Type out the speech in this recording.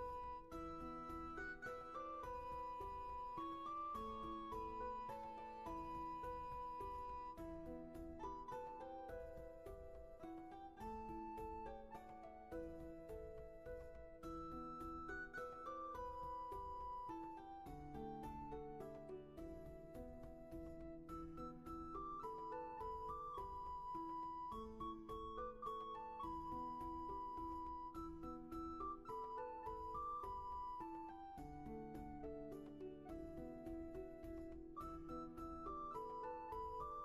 (no speech)